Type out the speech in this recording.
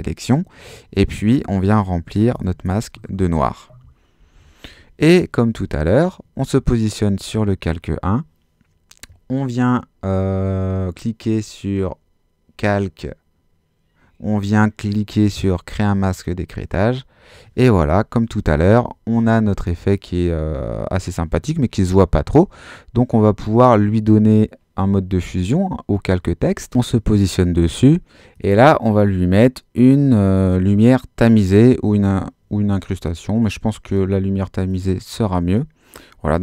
sélection. Et puis, on vient remplir notre masque de noir. Et comme tout à l'heure, on se positionne sur le calque 1. On vient cliquer sur calque. On vient cliquer sur créer un masque d'écrêtage. Et voilà, comme tout à l'heure, on a notre effet qui est assez sympathique, mais qui ne se voit pas trop. Donc on va pouvoir lui donner un mode de fusion au calque texte. On se positionne dessus. Et là, on va lui mettre une lumière tamisée ou une incrustation. Mais je pense que la lumière tamisée sera mieux. Voilà.